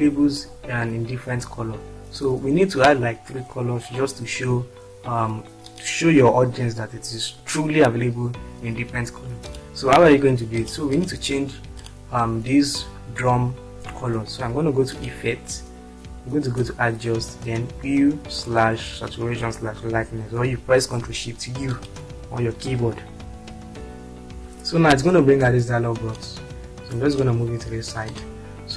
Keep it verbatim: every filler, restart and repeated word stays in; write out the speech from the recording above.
labels and in different color. So we need to add like three colors just to show um to show your audience that it is truly available in different color. So how are you going to do it? So we need to change um these drum colors. So I'm going to go to effects, I'm going to go to adjust, then hue slash saturation slash lightness, or you press Ctrl Shift U on your keyboard. So now it's going to bring out this dialog box. So I'm just going to move it to the side.